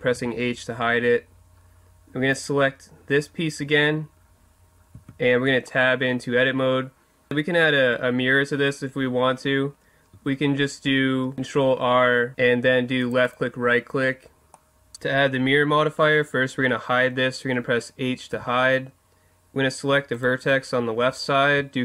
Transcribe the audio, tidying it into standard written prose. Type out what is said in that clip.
pressing H to hide it. We're going to select this piece again, and we're going to tab into edit mode. We can add a mirror to this if we want to. We can just do Control R and then do left click, right click. To add the mirror modifier, first we're going to hide this. We're going to press H to hide. We're going to select the vertex on the left side, do